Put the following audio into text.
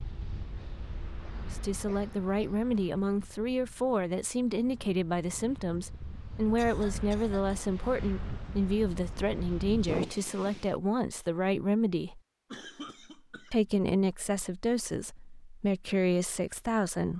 To select the right remedy among 3 or 4 that seemed indicated by the symptoms, and where it was nevertheless important, in view of the threatening danger, to select at once the right remedy. Taken in excessive doses, Mercurius 6000